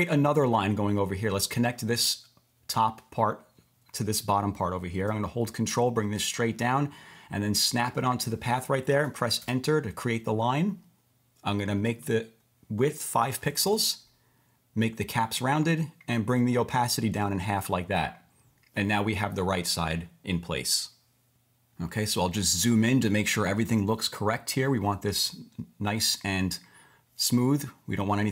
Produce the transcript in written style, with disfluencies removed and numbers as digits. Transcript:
Another line going over here. Let's connect this top part to this bottom part over here. I'm going to hold Control, bring this straight down, and then snap it onto the path right there and press Enter to create the line. I'm going to make the width 5 pixels, make the caps rounded, and bring the opacity down in half like that. And now we have the right side in place. Okay, so I'll just zoom in to make sure everything looks correct here. We want this nice and smooth. We don't want anything